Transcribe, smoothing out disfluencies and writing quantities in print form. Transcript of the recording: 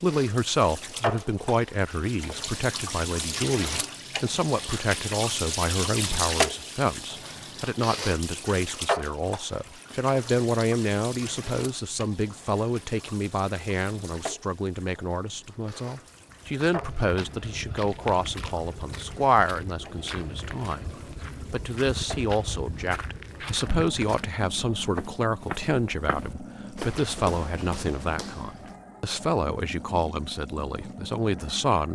Lily herself would have been quite at her ease, protected by Lady Julia, and somewhat protected also by her own powers of defense, had it not been that Grace was there also. Could I have been what I am now, do you suppose, if some big fellow had taken me by the hand when I was struggling to make an artist of myself? She then proposed that he should go across and call upon the squire, and thus consume his time. But to this he also objected. I suppose he ought to have some sort of clerical tinge about him, but this fellow had nothing of that kind. This fellow, as you call him, said Lily, is only the son,